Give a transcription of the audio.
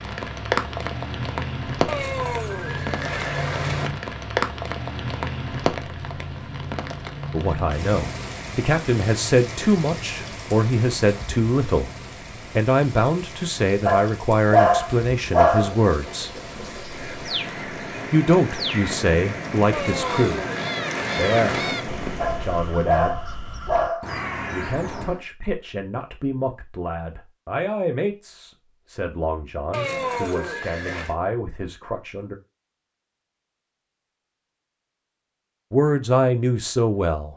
For what I know, the captain has said too much, or he has said too little, and I am bound to say that I require an explanation of his words. You don't, you say, like this crew. There, John would add. You can't touch pitch and not be mucked, lad. Aye, aye, mates, said Long John, who was standing by with his crutch under. Words I knew so well,